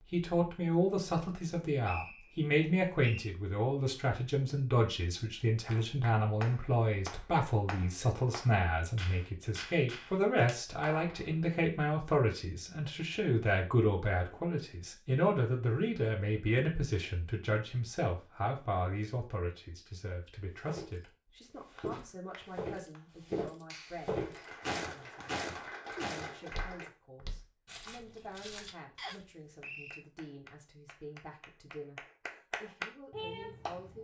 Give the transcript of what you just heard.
He taught me all the subtleties of the art. He made me acquainted with all the stratagems and dodges which the intelligent animal employs to baffle these subtle snares and make its escape. For the rest, I like to indicate my authorities and to show their good or bad qualities, in order that the reader may be in a position to judge himself how far these authorities deserve to be trusted. She's not half so much my cousin as you are my friend. We don't shake hands, of course. And then De Barrington had, muttering something to the Dean as to his being back to dinner. If he will only fold his